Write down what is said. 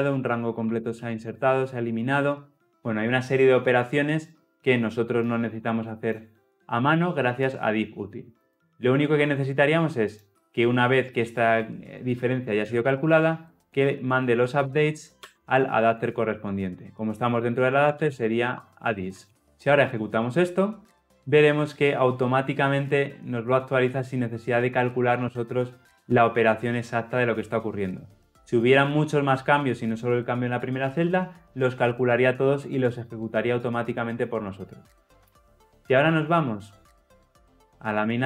un rango completo se ha insertado, se ha eliminado. Bueno, hay una serie de operaciones que nosotros no necesitamos hacer a mano gracias a diffutil. Lo único que necesitaríamos es que una vez que esta diferencia haya sido calculada, que mande los updates al adapter correspondiente. Como estamos dentro del adapter, sería addis. Si ahora ejecutamos esto, veremos que automáticamente nos lo actualiza sin necesidad de calcular nosotros la operación exacta de lo que está ocurriendo. Si hubieran muchos más cambios y no solo el cambio en la primera celda, los calcularía todos y los ejecutaría automáticamente por nosotros. Si ahora nos vamos a la main